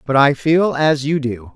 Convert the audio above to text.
but I feel as you do.